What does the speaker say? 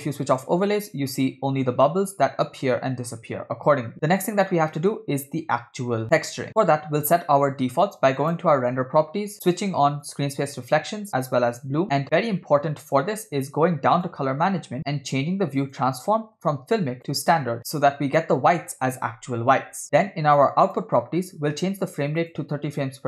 If you switch off overlays, you see only the bubbles that appear and disappear accordingly. The next thing that we have to do is the actual texturing. For that, we'll set our defaults by going to our render properties, switching on screen space reflections as well as bloom. And very important for this is going down to color management and changing the view transform from filmic to standard so that we get the whites as actual whites. Then in our output properties, we'll change the frame rate to 30 frames per